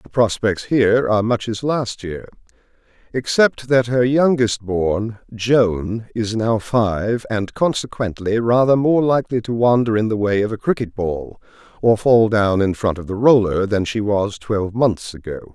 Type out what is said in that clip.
The prospects here are much as last year, except that her youngest born, Joan, is now 5 and consequently rather more likely to wander in the way of a cricket ball or fall down in front of the roller than she was 12 months ago.